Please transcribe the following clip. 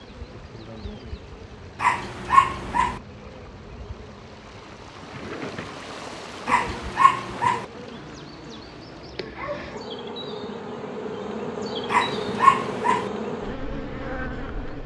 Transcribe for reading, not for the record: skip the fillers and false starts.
(no speech)